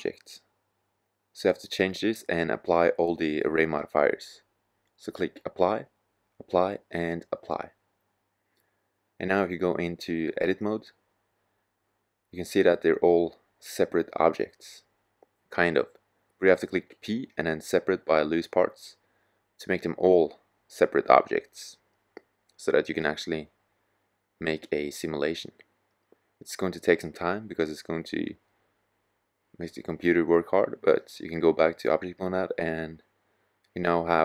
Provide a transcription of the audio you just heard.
object. So you have to change this and apply all the array modifiers. So click apply, apply, and apply. And now if you go into edit mode, you can see that they're all separate objects, kind of. But you have to click P and then separate by loose parts to make them all separate objects, so that you can actually make a simulation. It's going to take some time because it's going to make the computer work hard, but you can go back to object mode and you now have